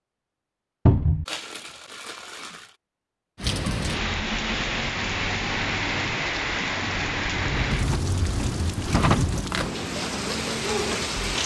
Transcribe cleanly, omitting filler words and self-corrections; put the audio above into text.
(no speech)